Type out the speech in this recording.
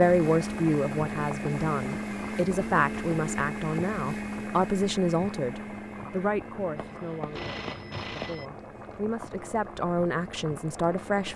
very worst view of what has been done. It is a fact we must act on now. Our position is altered. The right course is no longer before. We must accept our own actions and start afresh